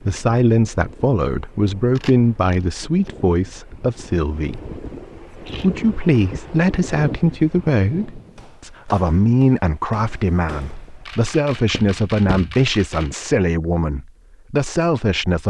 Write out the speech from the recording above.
The silence that followed was broken by the sweet voice of Sylvie. "Would you please let us out into the road?" Of a mean and crafty man. The selfishness of an ambitious and silly woman. The selfishness